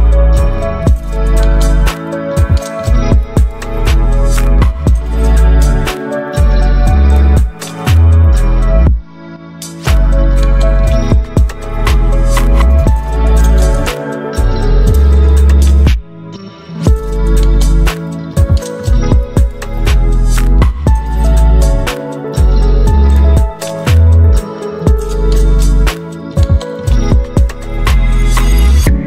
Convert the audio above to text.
(no speech)